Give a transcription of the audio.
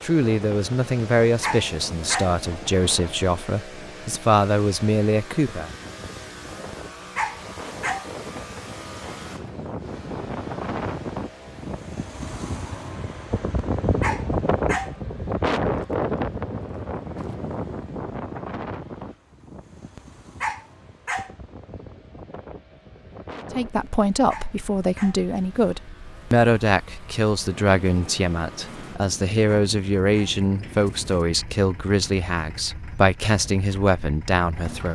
Truly there was nothing very auspicious in the start of Joseph Joffre. His father was merely a cooper. Take that point up before they can do any good. Merodach kills the dragon Tiamat, as the heroes of Eurasian folk stories kill grisly hags by casting his weapon down her throat.